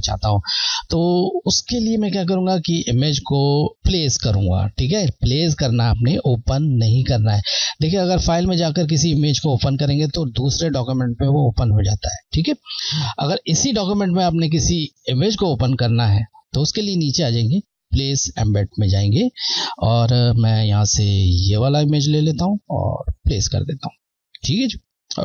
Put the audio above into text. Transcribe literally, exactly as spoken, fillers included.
चाहता हूँ। तो उसके लिए मैं क्या करूँगा कि इमेज को प्लेस करूँगा, ठीक है। प्लेस करना आपने, ओपन नहीं करना है। देखिए अगर फाइल में जाकर किसी इमेज को ओपन करेंगे तो दूसरे डॉक्यूमेंट में वो ओपन हो जाता है, ठीक है। अगर इसी डॉक्यूमेंट में आपने किसी इमेज को ओपन करना है तो उसके लिए नीचे आ जाएंगे, प्लेस एम्बेड में जाएंगे और मैं यहाँ से ये वाला इमेज ले लेता हूँ और प्लेस कर देता हूँ, ठीक है जी।